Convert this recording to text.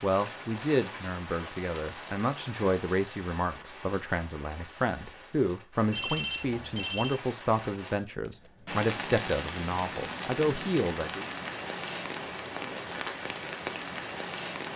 Well, we did Nuremberg together, and much enjoyed the racy remarks of our transatlantic friend, who, from his quaint speech and his wonderful stock of adventures, might have stepped out of a novel. I go heeled, I do.